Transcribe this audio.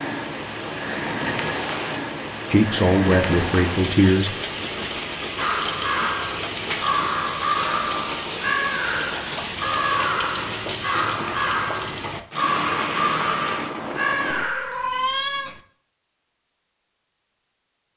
Cheeks all wet with grateful tears.